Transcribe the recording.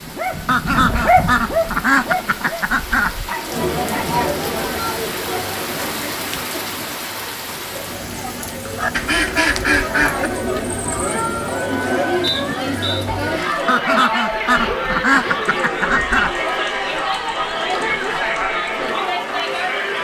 (no speech)